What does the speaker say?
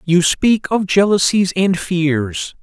You speak of jealousies and fears.